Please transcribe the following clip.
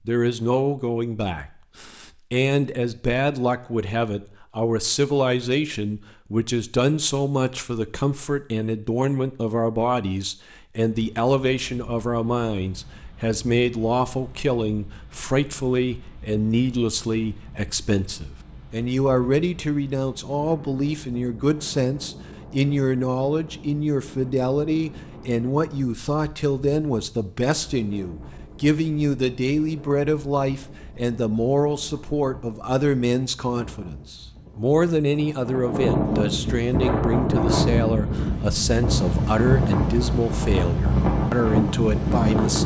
There is no going back. And as bad luck would have it, our civilization, which has done so much for the comfort and adornment of our bodies and the elevation of our minds, has made lawful killing frightfully and needlessly expensive. And you are ready to renounce all belief in your good sense, in your knowledge, in your fidelity, and what you thought till then was the best in you, giving you the daily bread of life and the moral support of other men's confidence. More than any other event does stranding bring to the sailor a sense of utter and dismal failure. Enter into it by mistake.